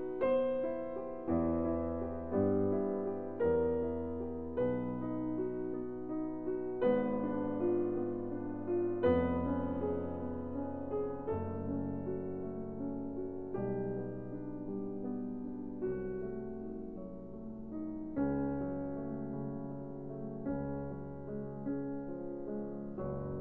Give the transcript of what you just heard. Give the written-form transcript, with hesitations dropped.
(no speech)